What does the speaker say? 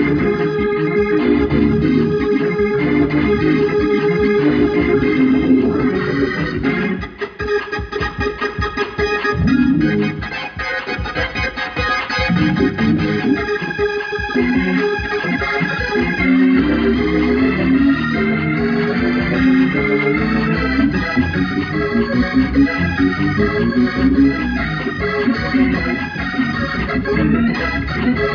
(no speech)